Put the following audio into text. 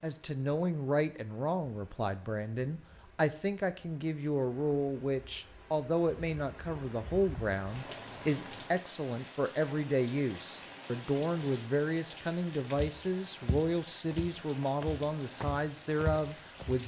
As to knowing right and wrong, replied Brandon, I think I can give you a rule which, although it may not cover the whole ground, is excellent for everyday use. Adorned with various cunning devices, royal cities were modeled on the sides thereof with